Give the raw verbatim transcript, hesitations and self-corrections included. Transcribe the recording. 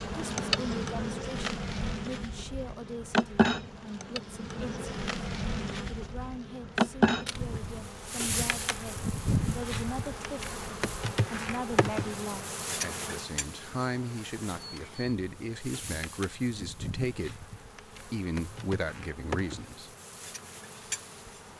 This was only a demonstration of sheer audacity and blitzing insolence. With a brown head soon appeared again some yards ahead. There was another twist and another merry laugh. At the same time, he should not be offended if his bank refuses to take it, even without giving reasons.